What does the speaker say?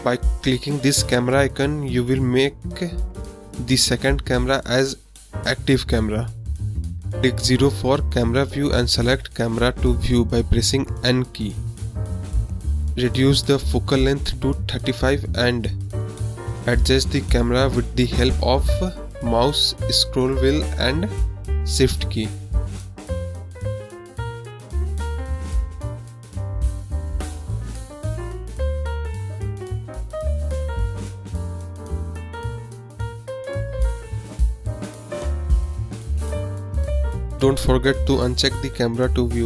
By clicking this camera icon, you will make the second camera as active camera. Click 0 for camera view and select camera to view by pressing N key. Reduce the focal length to 35 and adjust the camera with the help of mouse, scroll wheel and shift key. Don't forget to uncheck the camera to view.